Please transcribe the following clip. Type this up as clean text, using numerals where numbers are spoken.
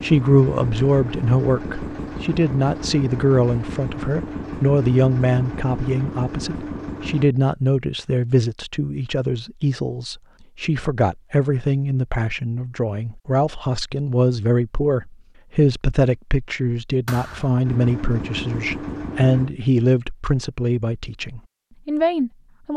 She grew absorbed in her work. She did not see the girl in front of her, nor the young man copying opposite. She did not notice their visits to each other's easels. She forgot everything in the passion of drawing. Ralph Hoskin was very poor. His pathetic pictures did not find many purchasers, and he lived principally by teaching. In vain.